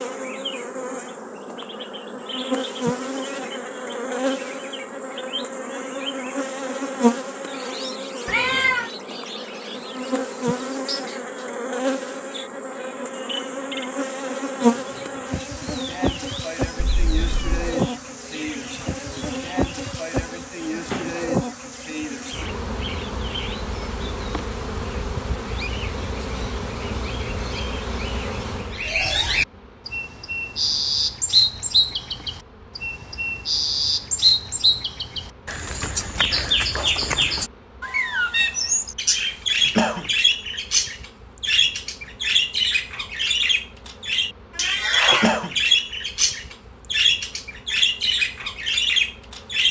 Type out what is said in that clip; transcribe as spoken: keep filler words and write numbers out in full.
(no speech)